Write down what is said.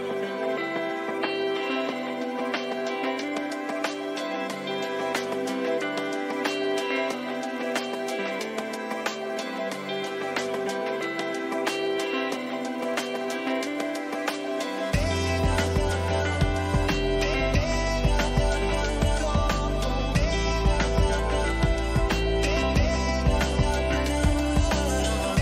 (no speech)